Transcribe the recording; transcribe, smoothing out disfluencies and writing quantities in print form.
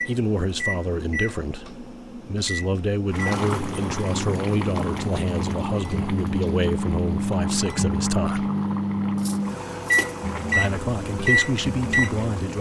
Even were his father indifferent, Mrs. Loveday would never entrust her only daughter to the hands of a husband who would be away from home 5/6 of his time. 9 o'clock, in case we should be too blind to